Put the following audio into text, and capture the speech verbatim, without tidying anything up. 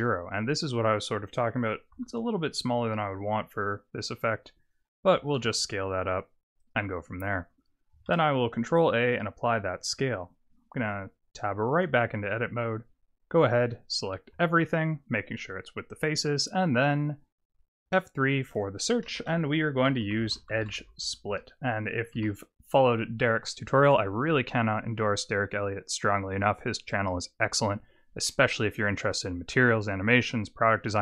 zero. And this is what I was sort of talking about. It's a little bit smaller than I would want for this effect, but we'll just scale that up and go from there. Then I will control A and apply that scale. I'm gonna tab right back into edit mode, go ahead, select everything, making sure it's with the faces, and then F three for the search, and we are going to use edge split. And if you've followed Derek's tutorial, I really cannot endorse Derek Elliott strongly enough. His channel is excellent, especially if you're interested in materials, animations, product design,